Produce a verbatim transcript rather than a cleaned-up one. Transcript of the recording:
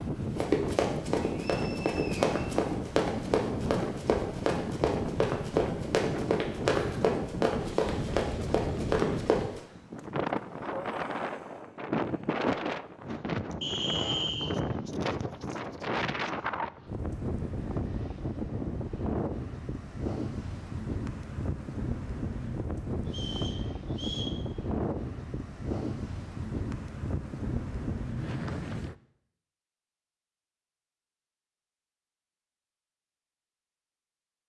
(no speech)